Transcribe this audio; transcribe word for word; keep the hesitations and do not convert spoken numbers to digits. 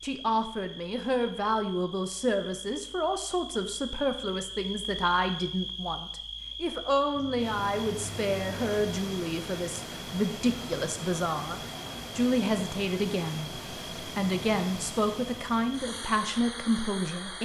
She offered me her valuable services for all sorts of superfluous things that I didn't want. If only I would spare her Julie for this ridiculous bazaar. Julie hesitated again, and again spoke with a kind of passionate composure.